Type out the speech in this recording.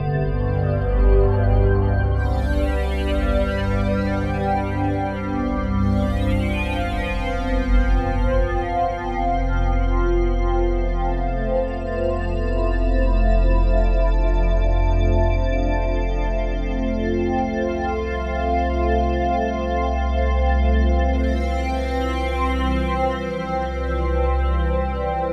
(no speech)